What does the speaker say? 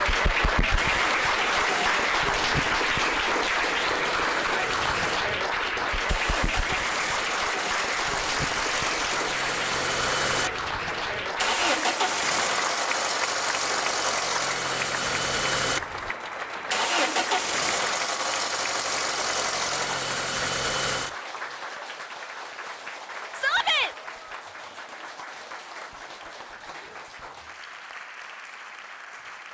(no speech)